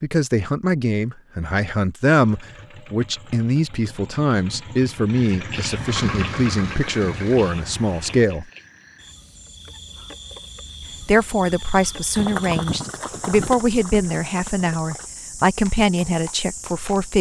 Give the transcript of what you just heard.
because they hunt my game and I hunt them, which in these peaceful times is for me a sufficiently pleasing picture of war on a small scale. Therefore, the price was soon arranged, and before we had been there half an hour, my companion had a check for 4 figures